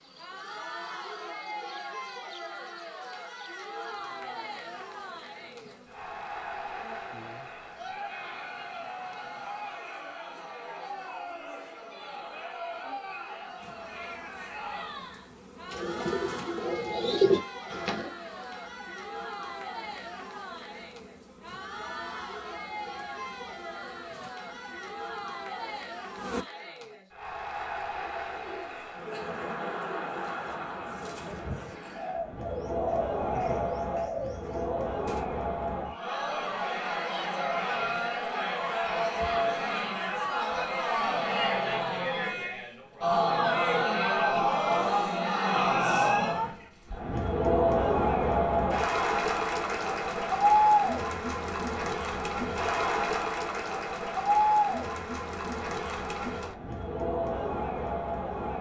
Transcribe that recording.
(no speech)